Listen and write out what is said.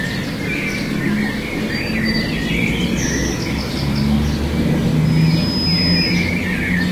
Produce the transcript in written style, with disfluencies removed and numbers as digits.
(no speech)